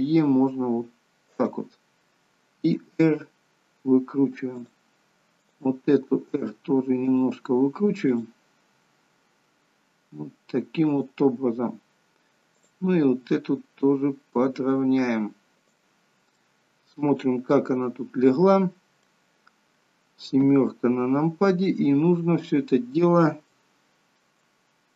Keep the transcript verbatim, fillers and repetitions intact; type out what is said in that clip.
Е можно вот так вот. И R выкручиваем. Вот эту R тоже немножко выкручиваем. Вот таким вот образом. Ну и вот эту тоже подровняем. Смотрим, как она тут легла. Семерка на нампаде. И нужно все это дело